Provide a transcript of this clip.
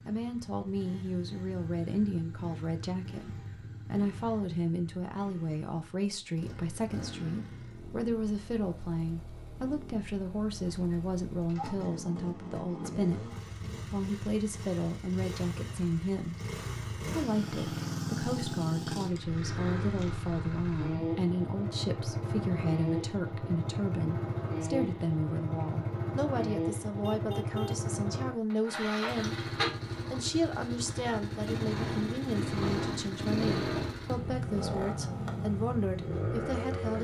A man told me he was a real Red Indian called Red Jacket, and I followed him into an alleyway off Race Street by 2nd Street, where there was a fiddle playing. I looked after the horses when I wasn't rolling pills on top of the old spinet, while he played his fiddle and Red Jacket sang hymns. I liked it. The Coast Guard cottages are a little farther on, and an old ship's figurehead of a Turk in a turban stared at them over the wall. Nobody at the Savoy but the Countess of Santiago knows who I am, and she'll understand that it may be convenient for me to change my name. I felt back those words and wondered if they had held